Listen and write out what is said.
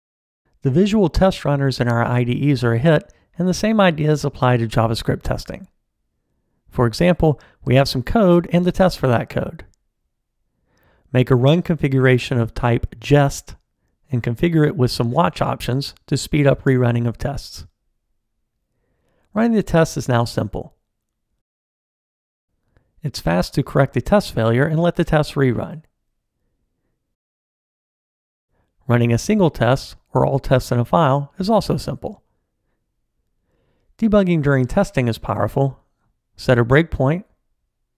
The visual test runners in our IDEs are a hit, and the same ideas apply to JavaScript testing. For example, we have some code and the test for that code. Make a run configuration of type jest and configure it with some watch options to speed up rerunning of tests. Running the test is now simple. It's fast to correct a test failure and let the test rerun. Running a single test or all tests in a file is also simple. Debugging during testing is powerful. Set a breakpoint,